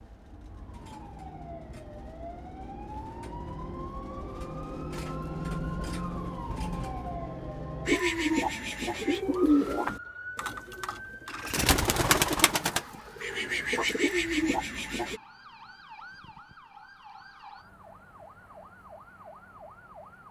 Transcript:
(no speech)